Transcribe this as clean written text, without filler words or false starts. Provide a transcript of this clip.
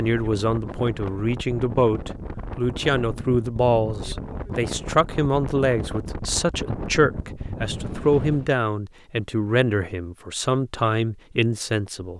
Spaniard was on the point of reaching the boat, Luciano threw the balls. They struck him on the legs with such a jerk as to throw him down and to render him for some time insensible.